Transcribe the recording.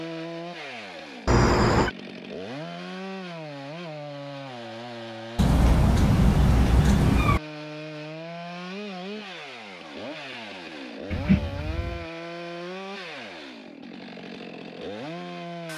(no speech)